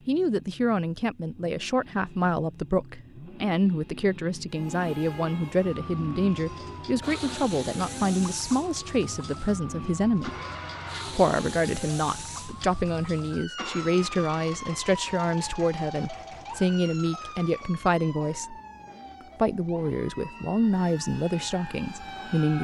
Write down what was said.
He knew that the Huron encampment lay a short half-mile up the brook, and, with the characteristic anxiety of one who dreaded a hidden danger, he was greatly troubled at not finding the smallest trace of the presence of his enemy. Cora regarded him not, but dropping on her knees, she raised her eyes and stretched her arms toward heaven, saying in a meek and yet confiding voice, "Fight the warriors with long knives and leather stockings," meaning